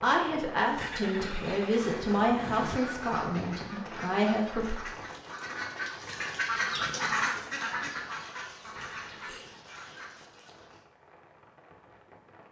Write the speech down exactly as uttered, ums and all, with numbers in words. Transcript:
I have often uh, visited my house in Scotland. I have pre-